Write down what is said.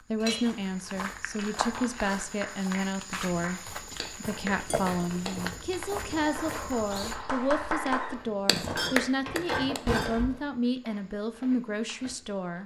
There was no answer, so he took his basket and went out the door, the cat following him. Kizzle cazzle core, the wolf was at the door. There's nothing to eat but a bone without meat and a bill from the grocery store.